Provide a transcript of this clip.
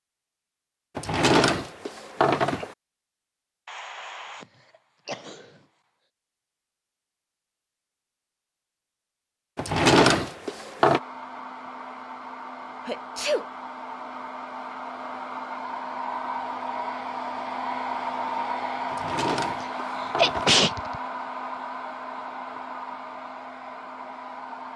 (no speech)